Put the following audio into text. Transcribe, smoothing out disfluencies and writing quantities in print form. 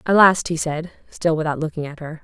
"At last," he said, still without looking at her.